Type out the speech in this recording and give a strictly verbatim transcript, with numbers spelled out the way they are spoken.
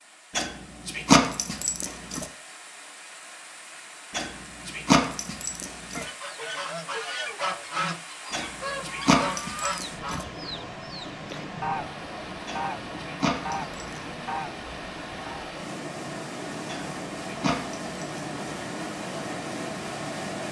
Speed. Speed.